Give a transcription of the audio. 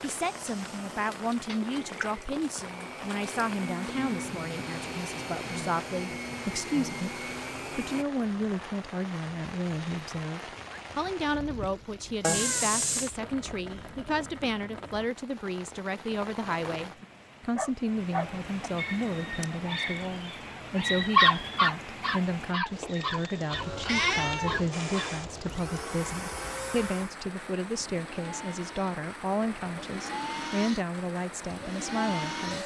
He said something about wanting you to drop in soon. When I saw him downtown this morning, answered Mrs. Butler softly. Excuse me, but you know one really can't argue in that way, he observed. Pulling down on the rope which he had made fast to the second tree, he caused a banner to flutter to the breeze directly over the highway. Constantine Levine felt himself mortally pinned against the wall, and so he got fat and unconsciously blurted out the chief cause of his indifference to public business. He advanced to the foot of the staircase as his daughter, all unconscious, ran down with a light step and a smile on her face.